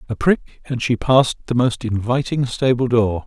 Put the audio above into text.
A prick, and she passed the most inviting stable door.